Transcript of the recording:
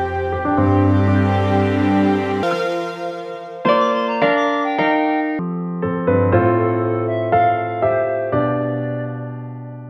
(no speech)